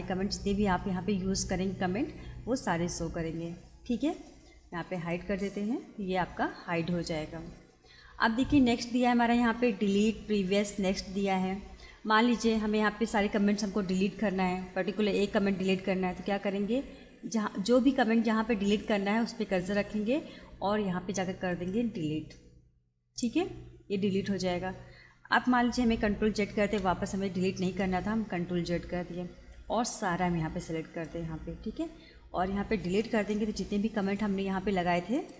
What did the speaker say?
Comment जितने भी आप यहाँ पे यूज़ करेंगे कमेंट वो सारे शो करेंगे। ठीक है, यहाँ पे हाइड कर देते हैं, ये आपका हाइड हो जाएगा। अब देखिए नेक्स्ट दिया है हमारा यहाँ पे डिलीट प्रीवियस, नेक्स्ट दिया है। मान लीजिए हमें यहाँ पे सारे कमेंट्स हमको डिलीट करना है, पर्टिकुलर एक कमेंट डिलीट करना है, तो क्या करेंगे, जहाँ जो भी कमेंट जहाँ पे डिलीट करना है उस पर कर्सर रखेंगे और यहाँ पे जाकर कर देंगे डिलीट। ठीक है, ये डिलीट हो जाएगा। अब मान लीजिए हमें Ctrl+Z करते, वापस हमें डिलीट नहीं करना था, हम Ctrl+Z कर दिए और सारा हम यहाँ पे सेलेक्ट करते हैं यहाँ पे। ठीक है, और यहाँ पे डिलीट कर देंगे तो जितने भी कमेंट हमने यहाँ पे लगाए थे